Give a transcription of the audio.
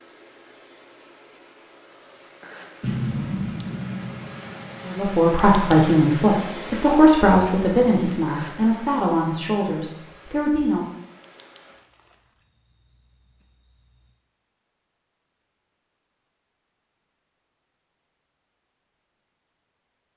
Therefore pressed by human foot, if the horse browsed with a bit in his mouth and a saddle on his shoulders, there would be no